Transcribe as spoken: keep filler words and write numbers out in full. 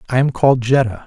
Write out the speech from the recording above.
I am called Jeddah.